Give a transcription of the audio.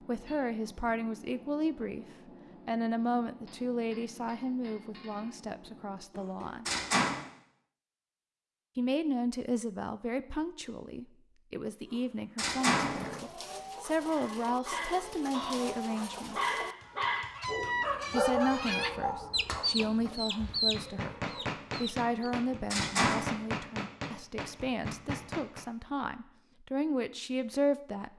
With her, his parting was equally brief, and in a moment the two ladies saw him move with long steps across the lawn. He made known to Isabel very punctually it was the evening her son was married, several of Ralph's testamentary arrangements. He said nothing at first. She only felt him close to her, beside her on the bench, and presently turned to expand. This took some time, during which she observed that,